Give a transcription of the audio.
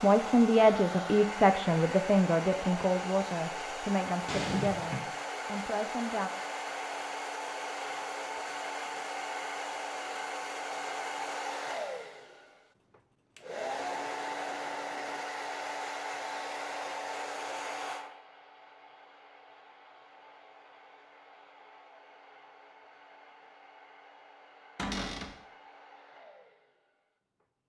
Moisten the edges of each section with the finger dipped in cold water to make them stick together, and press them down.